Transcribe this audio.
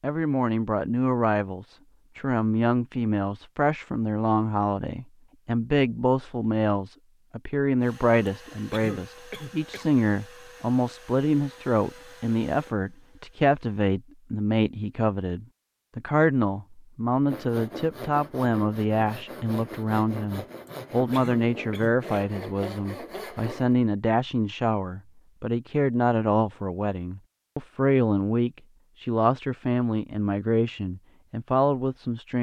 Every morning brought new arrivals, trim young females fresh from their long holiday, and big, boastful males appearing their brightest and bravest, each singer almost splitting his throat in the effort to captivate the mate he coveted. The cardinal mounted to the tip-top limb of the ash and looked around him. Old Mother Nature verified his wisdom by sending a dashing shower, but he cared not at all for a wedding. So frail and weak, she lost her family in migration and followed with some strangers